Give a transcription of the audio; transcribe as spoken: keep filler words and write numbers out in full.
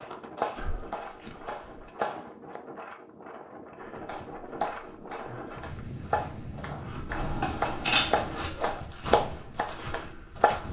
(no speech)